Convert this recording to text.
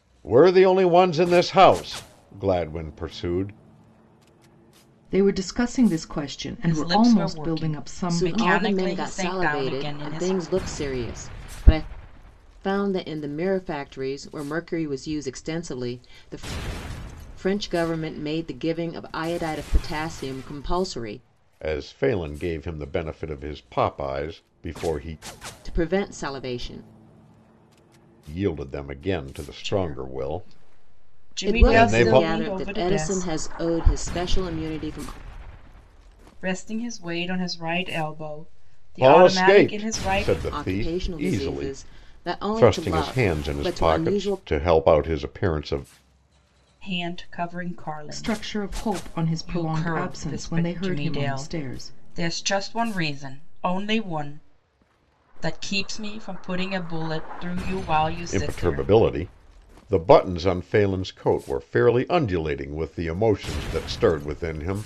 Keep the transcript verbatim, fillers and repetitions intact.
"We're the only ones in this house," Gladwin pursued. They were discussing this question and were almost were building up some... Soon all the men got salivated and things heart. looked serious. But I found that in the mirror factories, where mercury was used extensively, the French government made the giving of iodide of potassium compulsory, as Phelan gave him the benefit of his Popeyes before he... to prevent salivation. Yielded them again to the stronger will. Jimmy it will still gathered that Edison desk. has owed his special immunity from... Resting his weight on his right elbow, the Paul automatic escaped, in his right... said the thief, easily, not only thrusting love, his hands in his pockets unusual... to help out his appearance of... hand covering Carlin. Structure of hope on his prolonged absence when they heard him on the stairs. There's just one reason, only one, that keeps me from putting a bullet through you while you sit there. Imperturbability. The buttons on Phelan's coat were fairly undulating with the emotions that stirred within him.